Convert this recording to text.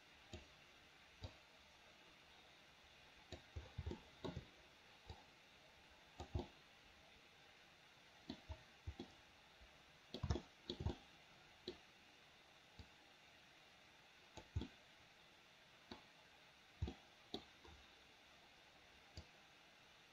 (no speech)